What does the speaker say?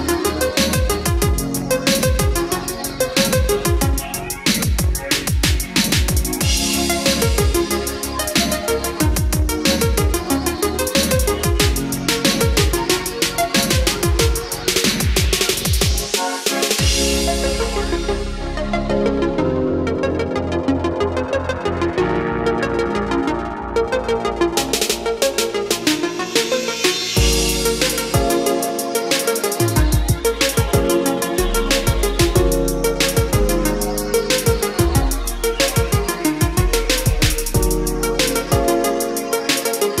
(no speech)